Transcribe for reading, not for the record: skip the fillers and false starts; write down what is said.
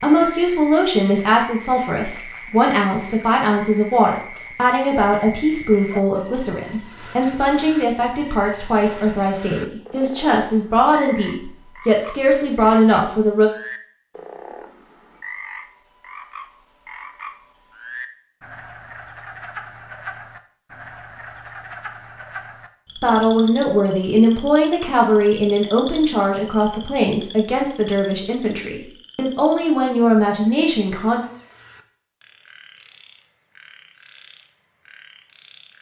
A most useful lotion is acid sulphurous, 1 oz. to 5 oz. of water, adding about a teaspoonful of glycerin, and sponging the affected parts twice or thrice daily. His chest is broad and deep, yet scarcely broad enough for the rook. Battle was noteworthy in employing the cavalry in an open charge across the plains against the dervish infantry. It is only when your imagination